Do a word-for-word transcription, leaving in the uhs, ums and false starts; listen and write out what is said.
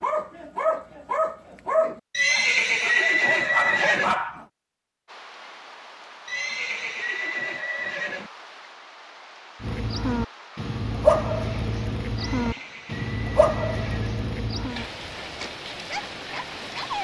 (no speech)